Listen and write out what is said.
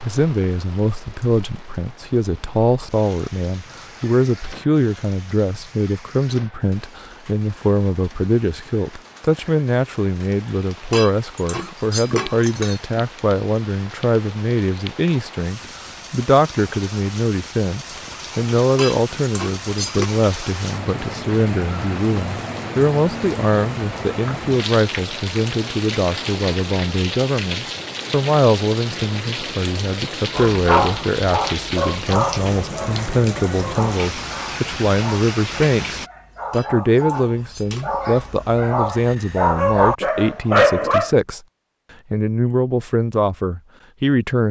Kazembe is a most intelligent prince. He is a tall, stalwart man who wears a peculiar kind of dress made of crimson print in the form of a prodigious kilt. Dutchmen naturally made but a poor escort, for had the party been attacked by a wandering tribe of natives of any strength, the doctor could have made no defense, and no other alternative would have been left to him but to surrender and be ruined. They were mostly armed with the Enfield rifles presented to the doctor by the Bombay government. For miles Livingstone and his party had to cut their way with their axes through the dense and almost impenetrable jungles which lined the river's banks. Dr. David Livingstone left the island of Zanzibar in March 1866, and innumerable friends offer. He returned